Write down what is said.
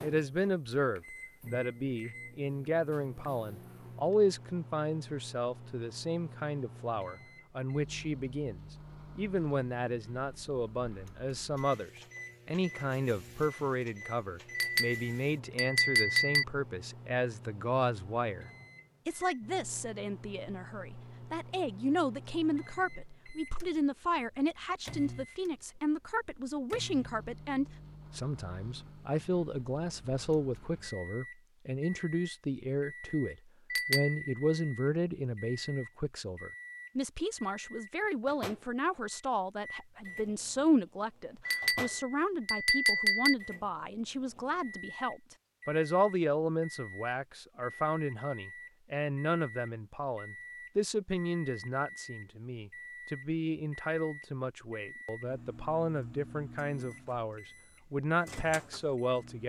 It has been observed that a bee, in gathering pollen, always confines herself to the same kind of flower on which she begins, even when that is not so abundant as some others. Any kind of perforated cover may be made to answer the same purpose as the gauze wire. "It's like this," said Anthea in a hurry. "That egg, that came in the carpet. We put it in the fire and it hatched into the phoenix, and the carpet was a wishing carpet and—" Sometimes I filled a glass vessel with quicksilver and introduced the air to it when it was inverted in a basin of quicksilver. Miss Peasemarsh was very willing, for now her stall, that had been so neglected, was surrounded by people who wanted to buy, and she was glad to be helped. But as all the elements of wax are found in honey, and none of them in pollen, this opinion does not seem to me to be entitled to much weight, that the pollen of different kinds of flowers would not pack so well together.